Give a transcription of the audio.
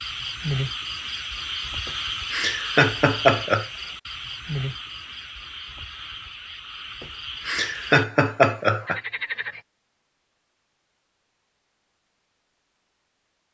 Bener bener.